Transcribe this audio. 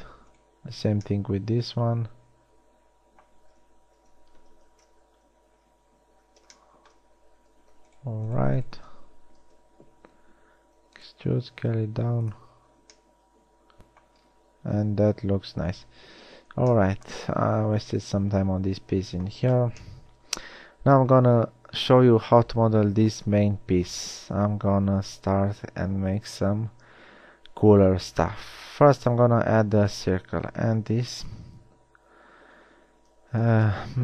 Same thing with this one. All right, extrude, scale it down, and that looks nice. All right, I wasted some time on this piece in here. Now I'm gonna show you how to model this main piece. I'm gonna start and make some cooler stuff. First I'm gonna add the circle and this